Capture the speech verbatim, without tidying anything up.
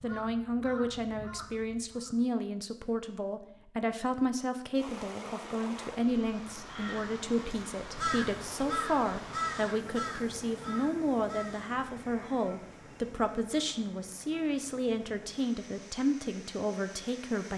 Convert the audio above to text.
The gnawing hunger which I now experienced was nearly insupportable, and I felt myself capable of going to any lengths in order to appease it. Heated so far that we could perceive no more than the half of her hull, the proposition was seriously entertained of attempting to overtake her by